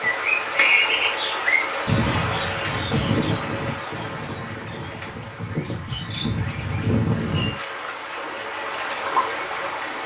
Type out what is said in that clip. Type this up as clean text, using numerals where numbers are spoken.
(no speech)